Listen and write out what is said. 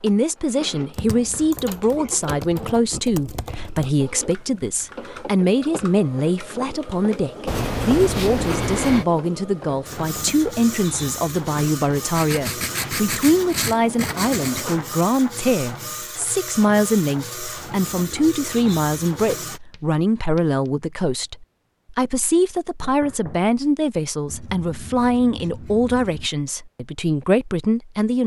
In this position, he received a broadside when close to, but he expected this and made his men lay flat upon the deck. These waters disembogue into the Gulf by two entrances of the Bayou Barataria, between which lies an island called Grande Terre, 6 miles in length and from 2 to 3 miles in breadth, running parallel with the coast. I perceived that the pirates abandoned their vessels and were flying in all directions between Great Britain and the